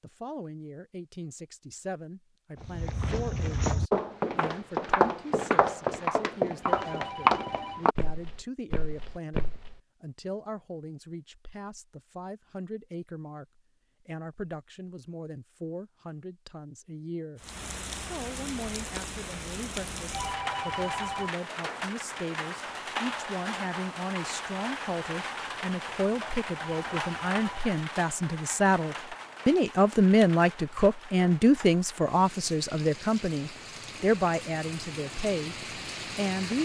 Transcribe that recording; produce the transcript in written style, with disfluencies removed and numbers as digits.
The following year, 1867, I planted 4 acres, and for 26 successive years thereafter, we added to the area planted until our holdings reached past the 500-acre mark, and our production was more than 400 tons a year. So, one morning after an early breakfast, the horses were led out from the stables, each one having on a strong halter and a coiled picket rope with an iron pin fastened to the saddle. Many of the men liked to cook and do things for officers of their company, thereby adding to their pay, and these